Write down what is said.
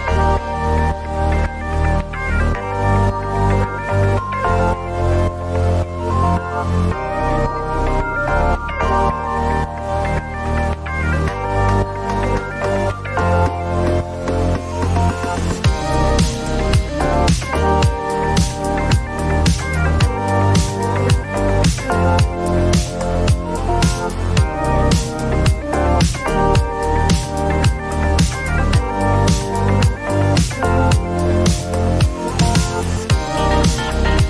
(no speech)